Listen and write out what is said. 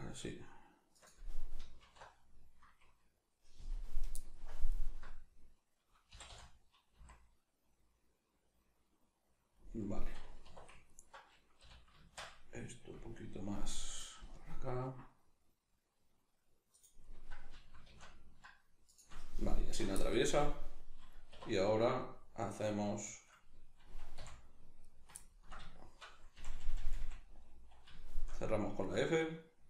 Así. Vale. Esto un poquito más por acá. Vale, y así la atraviesa. Y ahora hacemos cerramos con la F.